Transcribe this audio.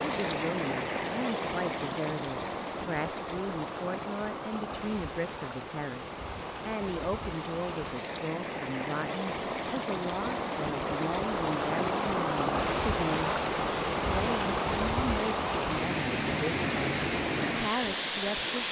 Urban romance ain't quite deserted. Grass grew in the courtyard and between the bricks of the terrace, and the open door was as soft and rotten as a lot of long and damaging lawns could make. Swaying came a most good memory of the big sun. Carrots swept it